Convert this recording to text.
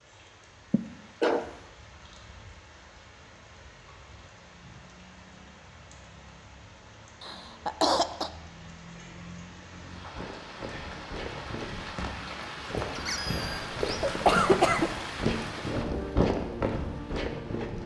(no speech)